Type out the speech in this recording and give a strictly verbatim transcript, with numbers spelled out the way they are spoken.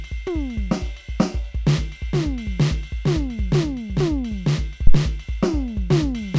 (no speech)